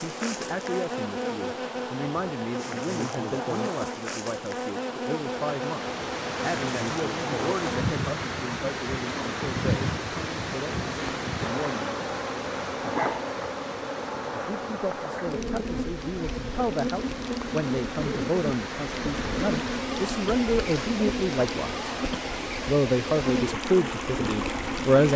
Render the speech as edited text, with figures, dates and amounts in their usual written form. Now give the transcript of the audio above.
He seemed to acquiesce in this view, and reminded me that the women had been unmolested at the White House Gate for over 5 months, adding that he had ordered the head hunters to invite the women on the same day, so that they could warn them about it. If we keep up this sort of practices, we will compel the House, when they come to vote on the constitutional amendment, to surrender obediently likewise, though they hardly disapprove the tyranny, whereas